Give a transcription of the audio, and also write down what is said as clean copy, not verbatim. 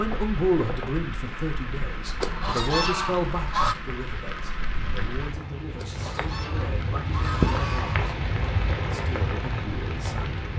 When Ungula had agreed for 30 days, the waters fell back into the riverbeds. The waters of the river spilled away back into the waters, still in cool sand.